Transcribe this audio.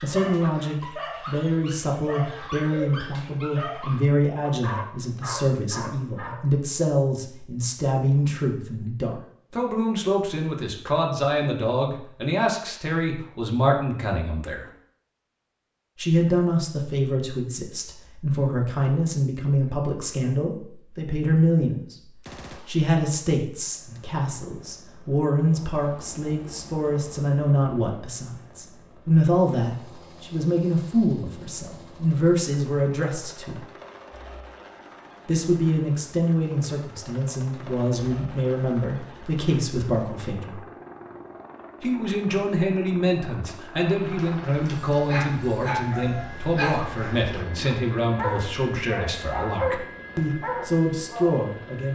A certain logic, very supple, very implacable, and very agile, is at the service of evil, and excels in stabbing truth in the dark. Toblerone slopes in with his cod's eye on the dog, and he asks Terry, was Martin Cunningham there? She had done us the favor to exist, and for her kindness in becoming a public scandal, they paid her millions. She had estates and castles, warrens, parks, lakes, forests, and I know not what besides. And with all that, she was making a fool of herself, and verses were addressed to her. This would be an extenuating circumstance, and was, we may remember, the case with Barkilphedro. He was in John Henry Menton's, and then he went round to Collington Lords, and then Tom Rochford met him and sent him round to the sub-sheriffs for a lark. So obscure again.